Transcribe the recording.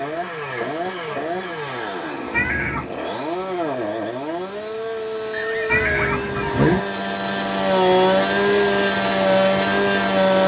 (no speech)